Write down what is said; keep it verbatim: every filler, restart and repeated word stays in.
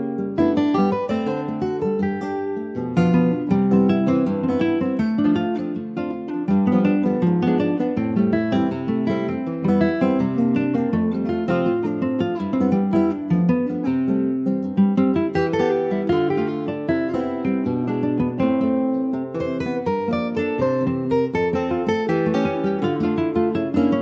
(no speech)